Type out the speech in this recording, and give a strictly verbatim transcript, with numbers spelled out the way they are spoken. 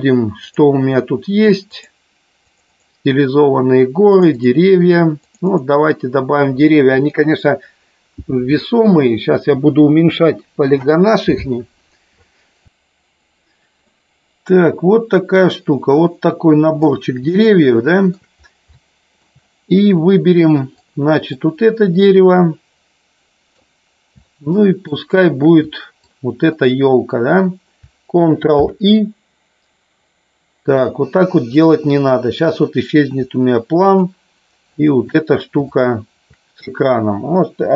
Что у меня тут есть? Стилизованные горы, деревья. Ну, вот давайте добавим деревья. Они, конечно, весомые. Сейчас я буду уменьшать полигонаж их. Так, вот такая штука. Вот такой наборчик деревьев, да? И выберем, значит, вот это дерево. Ну и пускай будет вот эта елка, да? контрол-И. Так, вот так вот делать не надо. Сейчас вот исчезнет у меня план. И вот эта штука с экраном. Вот